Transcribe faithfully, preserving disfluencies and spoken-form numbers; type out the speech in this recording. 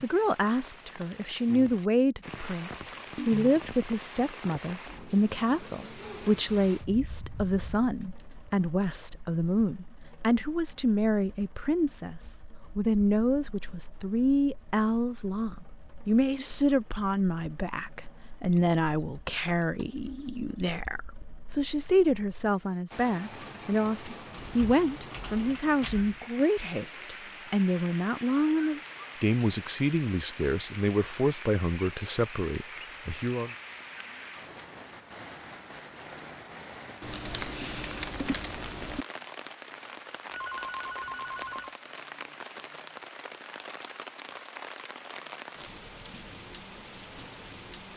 The girl asked her if she knew the way to the Prince, who lived with his stepmother in the castle which lay east of the sun and west of the moon, and who was to marry a princess with a nose which was three ells long. "You may sit upon my back, and then I will carry you there." So she seated herself on his back, and off he went from his house in great haste, and they were not long in the game was exceedingly scarce, and they were forced by hunger to separate. A Huron